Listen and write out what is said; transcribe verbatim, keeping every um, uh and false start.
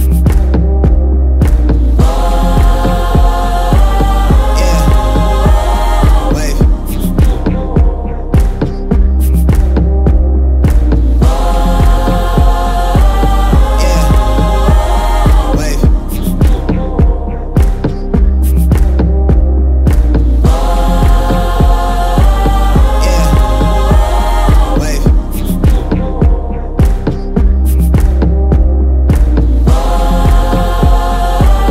(no speech)